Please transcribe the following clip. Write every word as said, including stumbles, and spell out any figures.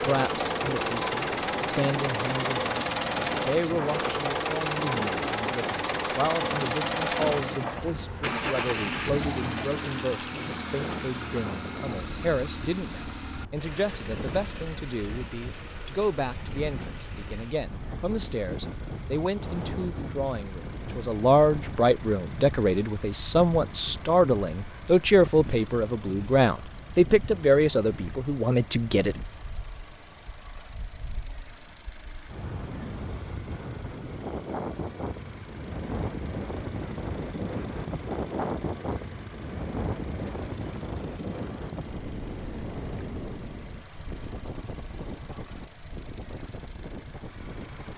Perhaps in the policeman, standing hand in hand, they were watching the calm movement of the river, while from the distant falls the boisterous revelry floated in broken bursts of faintly dim color. Harris didn't know, and suggested that the best thing to do would be to go back to the entrance and begin again. From the stairs they went into the drawing room, which was a large, bright room decorated with a somewhat startling, though cheerful, paper of a blue ground. They picked up various other people who wanted to get it.